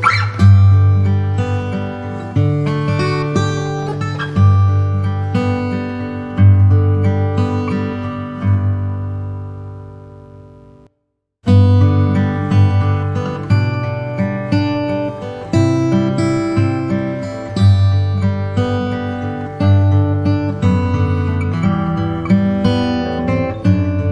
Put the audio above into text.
(no speech)